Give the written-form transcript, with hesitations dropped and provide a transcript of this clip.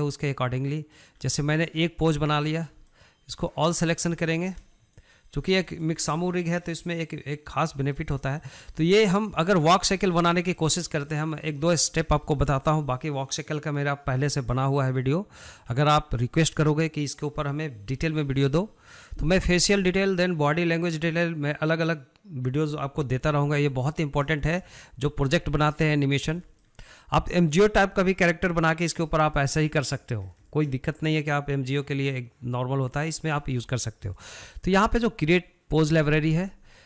उसके अकॉर्डिंगली जैसे मैंने एक पोज बना लिया, इसको ऑल सिलेक्शन करेंगे। चूँकि एक मिक्सामो रिग है तो इसमें एक खास बेनिफिट होता है। तो ये हम अगर वॉक साइकिल बनाने की कोशिश करते हैं, हम 1-2 स्टेप आपको बताता हूँ, बाकी वॉक साइकिल का मेरा पहले से बना हुआ है वीडियो। अगर आप रिक्वेस्ट करोगे कि इसके ऊपर हमें डिटेल में वीडियो दो तो मैं facial detail then body language detail में अलग अलग वीडियोज़ आपको देता रहूँगा। ये बहुत ही इंपॉर्टेंट है जो प्रोजेक्ट बनाते हैं एनिमेशन। आप MGO टाइप का भी कैरेक्टर बना के इसके ऊपर आप ऐसा ही कर सकते हो, कोई दिक्कत नहीं है कि आप MGO के लिए एक नॉर्मल होता है, इसमें आप यूज़ कर सकते हो। तो यहाँ पे जो क्रिएट पोज लाइब्रेरी है